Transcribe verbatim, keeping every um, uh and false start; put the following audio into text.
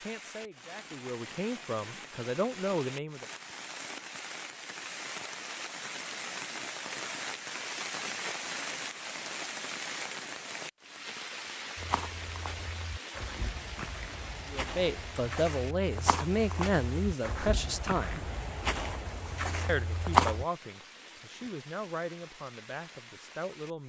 Can't say exactly where we came from, because I don't know the name of the... Bait the devil lays to make men lose their precious time. Tired of the thief by walking, and she was now riding upon the back of the stout little